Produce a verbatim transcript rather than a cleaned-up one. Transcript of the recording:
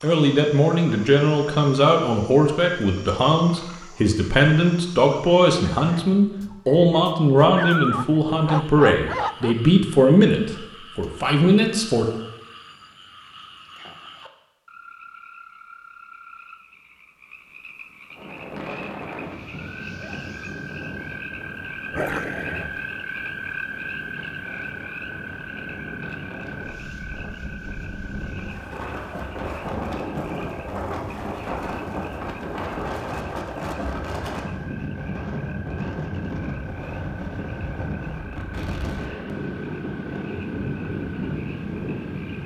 Early that morning the general comes out on horseback with the hounds, his dependents, dog boys and huntsmen, all mounted round him in full hunting parade. They beat for a minute, for five minutes, for...